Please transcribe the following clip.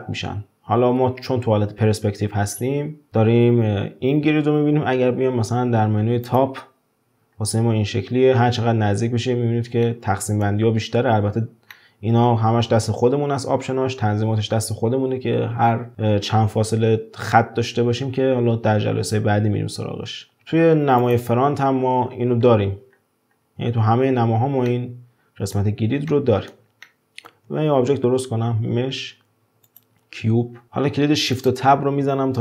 میشن. حالا ما چون تو حالت پرسپکتیو هستیم داریم این گرید رو میبینیم. اگر بیام مثلا در منوی تاپ واسه ما این شکلیه، هر چقدر نزدیک بشه میبینید که تقسیم بندی ها بیشتره. البته اینا همش دست خودمون است، آپشناش تنظیماتش دست خودمونه که هر چند فاصله خط داشته باشیم که حالا در جلسه بعدی میریم سراغش. توی نمای فرانت هم ما اینو داریم، یعنی تو همه نماها ما این قسمت گرید رو داریم. من یه آبجکت درست کنم، مش کیوب. حالا کلید شیفت و تب رو میزنم تا